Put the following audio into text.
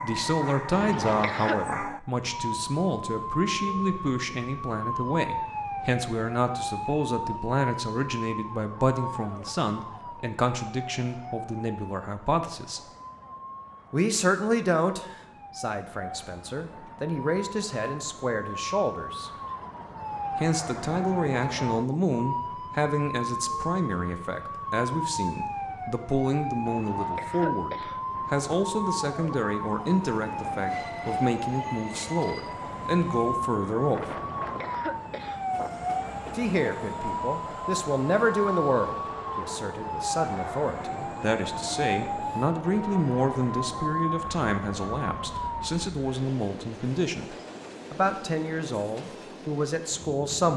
The solar tides are, however, much too small to appreciably push any planet away. Hence we are not to suppose that the planets originated by budding from the Sun, in contradiction of the nebular hypothesis. We certainly don't, sighed Frank Spencer. Then he raised his head and squared his shoulders. Hence the tidal reaction on the Moon, having as its primary effect, as we've seen, the pulling the Moon a little forward, has also the secondary or indirect effect of making it move slower and go further off. See here, good people, this will never do in the world, he asserted with sudden authority. That is to say, not greatly more than this period of time has elapsed since it was in a molten condition. About 10 years old, who was at school somewhere.